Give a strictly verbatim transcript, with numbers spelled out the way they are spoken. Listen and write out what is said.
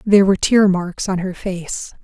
There were tear marks on her face.